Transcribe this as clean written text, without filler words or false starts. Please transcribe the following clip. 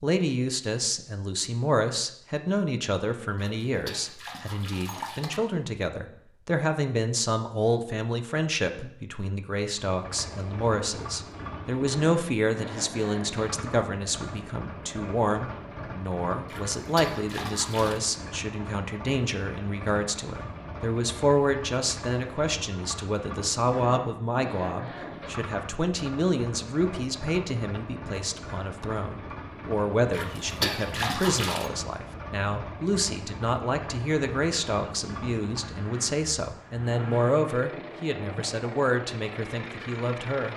Lady Eustace and Lucy Morris had known each other for many years, had indeed been children together, there having been some old family friendship between the Greystocks and the Morrises. There was no fear that his feelings towards the governess would become too warm, nor was it likely that Miss Morris should encounter danger in regards to her. There was forward just then a question as to whether the Sawab of Maiguab should have 20 millions of rupees paid to him and be placed upon a throne, or whether he should be kept in prison all his life. Now, Lucy did not like to hear the Greystocks abused and would say so, and then, moreover, he had never said a word to make her think that he loved her.